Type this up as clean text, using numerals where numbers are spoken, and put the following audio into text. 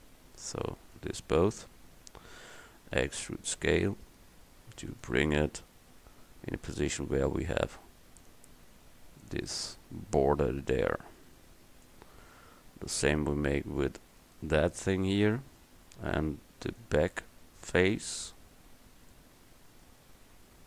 So this both. Extrude scale to bring it in a position where we have this border there. The same we make with that thing here, and the back face.